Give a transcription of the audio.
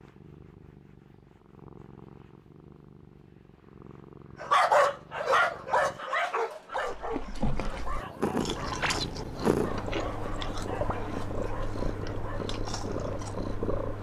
(no speech)